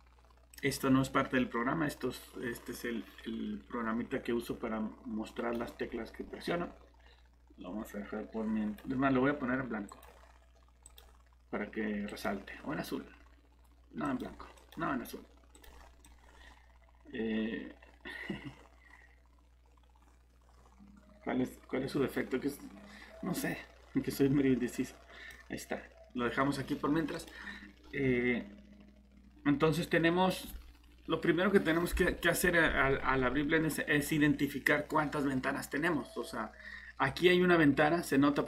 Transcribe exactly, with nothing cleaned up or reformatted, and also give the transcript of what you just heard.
Esto no es parte del programa, esto es, este es el, el programita que uso para mostrar las teclas que presiono. Lo vamos a dejar por mientras. Además, lo voy a poner en blanco para que resalte, o en azul. No en blanco, no en azul. Eh, ¿cuál, es, ¿Cuál es su defecto? Que es, no sé, que soy medio indeciso. Ahí está, lo dejamos aquí por mientras. Eh, entonces tenemos, lo primero que tenemos que, que hacer al, al abrir Blend es, es identificar cuántas ventanas tenemos. O sea, aquí hay una ventana, se nota